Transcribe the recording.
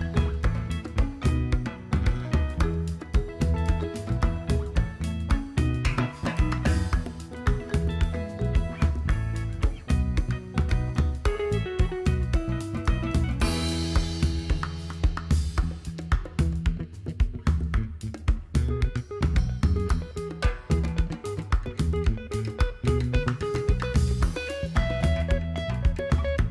(no speech)